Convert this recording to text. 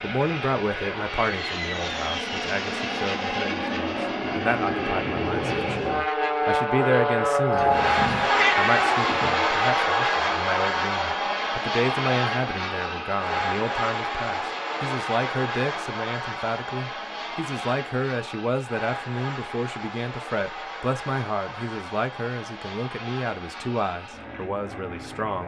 The morning brought with it my parting from the old house, which Agnes had filled with her influence, and that occupied my mind sufficiently. I should be there again soon, I might sleep again, perhaps also, in my old room. But the days of my inhabiting there were gone, and the old time was past. "He's as like her, Dick," said my aunt emphatically. "He's as like her as she was that afternoon before she began to fret. Bless my heart, he's as like her as he can look at me out of his 2 eyes," or was really strong.